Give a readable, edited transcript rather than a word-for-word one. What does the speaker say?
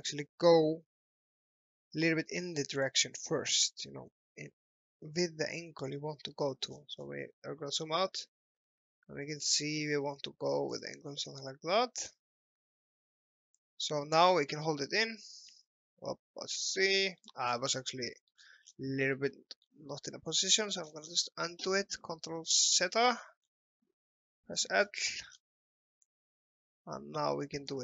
actually go a little bit in the direction first, you know, with the angle you want to go to. So we are going to zoom out, and we can see we want to go with angle something like that. So now we can hold it in. Well, let's see. I was actually a little bit not in a position, so I'm going to just undo it. Control Z, press L, and now we can do it.